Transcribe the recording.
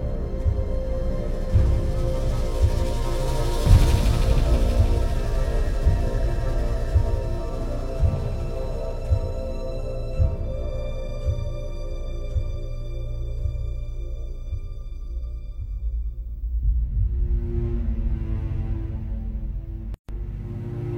(no speech)